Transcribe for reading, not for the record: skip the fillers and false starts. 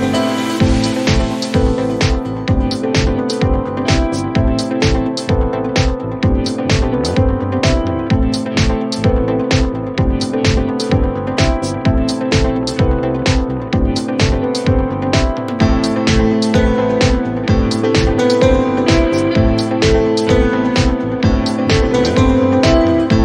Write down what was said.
(no speech)